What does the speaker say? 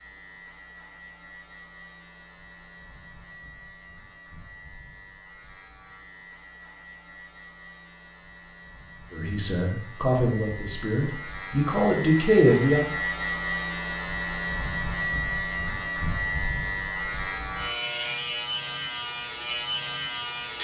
he said, coughing a little with spirit. "Ye call it decay of the